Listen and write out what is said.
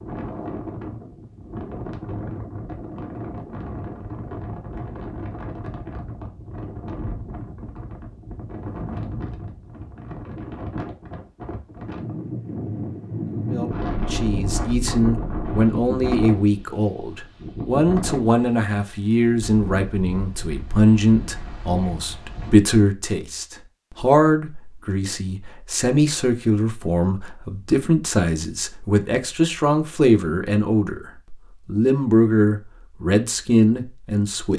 Milk cheese eaten when only a week old, 1 to 1.5 years in ripening to a pungent, almost bitter taste. Hard, greasy, semicircular form of different sizes with extra strong flavor and odor. Limburger, Redskin, and Swiss.